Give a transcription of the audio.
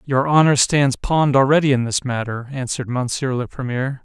"Your honour stands pawned already in this matter," answered Monsieur le Premier.